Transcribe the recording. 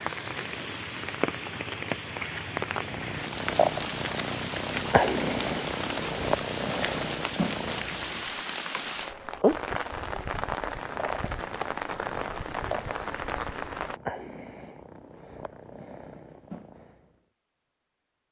(no speech)